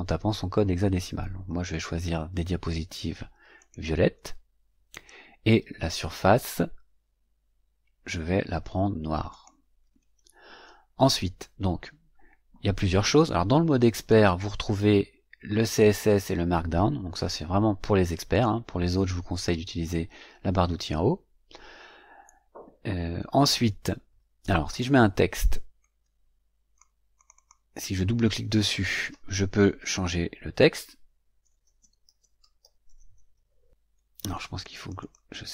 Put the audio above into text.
en tapant son code hexadécimal. Donc moi je vais choisir des diapositives violettes et la surface, je vais la prendre noire. Ensuite, donc, il y a plusieurs choses. Alors dans le mode expert, vous retrouvez le CSS et le Markdown. Donc ça c'est vraiment pour les experts. Hein. Pour les autres, je vous conseille d'utiliser la barre d'outils en haut. Ensuite, alors si je mets un texte, si je double-clique dessus, je peux changer le texte. Alors je pense qu'il faut que je